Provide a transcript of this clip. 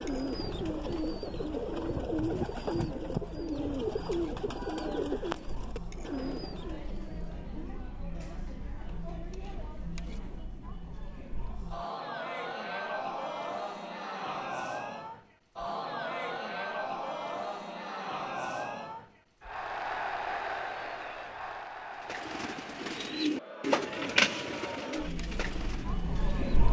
(no speech)